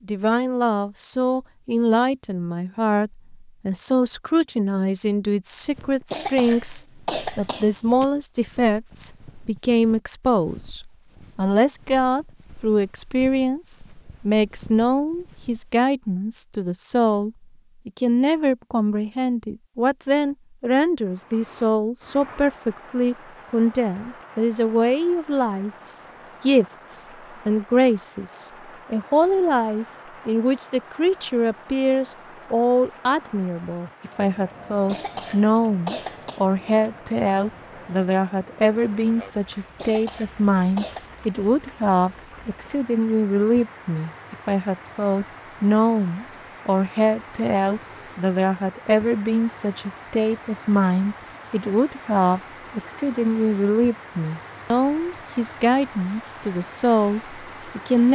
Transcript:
divine love so enlightened my heart, and so scrutinized into its secret springs, that the smallest defects became exposed. Unless God, through experience, makes known His guidance to the soul, it can never comprehend it. What then renders this soul so perfectly content? There is a way of lights, gifts, and graces, a holy life in which the creature appears all admirable. If I had thought, known, or heard tell that there had ever been such a state as mine, it would have exceedingly relieved me. If I had thought, known, or heard tell that there had ever been such a state as mine, it would have exceedingly relieved me. Known His guidance to the soul, it can